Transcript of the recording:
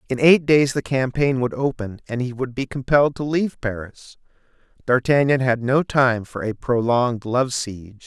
In 8 days the campaign would open, and he would be compelled to leave Paris. D'Artagnan had no time for a prolonged love siege.